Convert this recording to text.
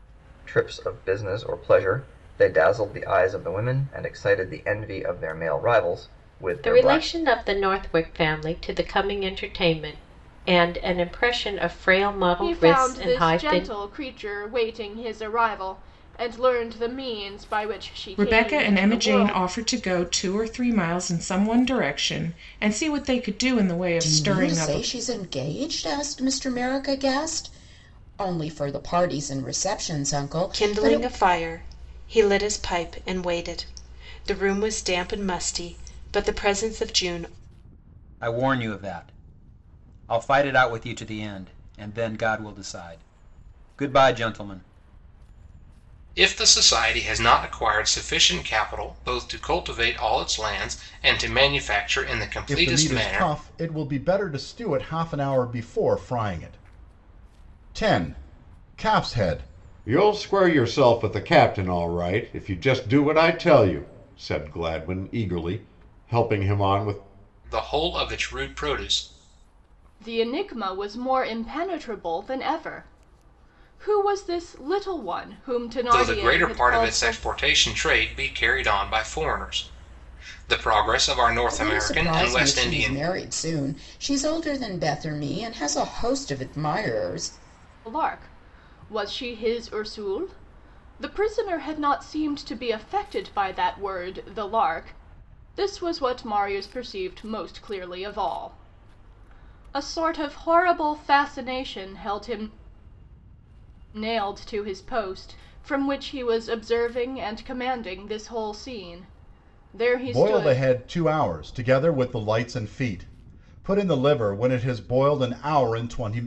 trips of business or pleasure, they dazzled the eyes of the women and excited the envy of their male rivals with the relation of the Northwick family to the coming entertainment, and an impression of frail mottled wrists and high thin... He found this gentle creature waiting his arrival, and learned the means by which she Rebecca and Emma Jane offered to go 2 or 3 miles in some one direction and see what they could do in the way of stirring up... Do you say she's engaged? Asked Mr. Merrick aghast. Only for the parties and receptions, Uncle. Kindling a fire, he lit his pipe and waited. The room was damp and musty, but the presence of June... I warn you of that. I'll fight it out with you to the end, and then God will decide. Goodbye, gentlemen. If the society has not acquired sufficient capital both to cultivate all its lands and to manufacture in the completest manner... If the meat is tough, it will be better to stew it half an hour before frying it. 10. Calf's head. You'll square yourself with the captain all right, if you just do what I tell you, said Gladwin eagerly, helping him on with the whole of its rude produce. The enigma was more impenetrable than ever. Who was this little one whom Thénardier... Though the greater part of its exportation trade be carried on by foreigners. The progress of our North American and West Indian... She's married soon. She's older than Beth or me and has a host of admirers. Lark. Was she his Ursule? The prisoner had not seemed to be affected by that word, the Lark. This was what Marius perceived most clearly of all. A sort of horrible fascination held him nailed to his post, from which he was observing and commanding this whole scene. There he stood. Boil the head 2 hours, together with the lights and feet. Put in the liver when it has boiled 1 hour and 20